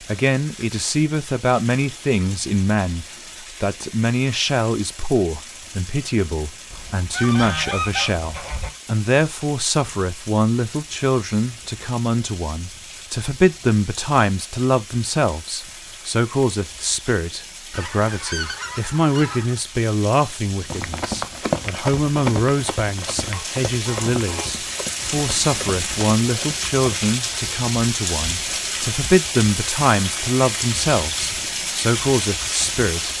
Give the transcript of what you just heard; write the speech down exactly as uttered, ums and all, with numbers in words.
Again, he deceiveth about many things in man, that many a shell is poor and pitiable, and too much of a shell. And therefore suffereth one little children to come unto one, to forbid them betimes to love themselves. So causeth the spirit of gravity. If my wickedness be a laughing wickedness, at home among rosebanks and hedges of lilies, for suffereth one little children to come unto one, to forbid them betimes to love themselves. So causeth the spirit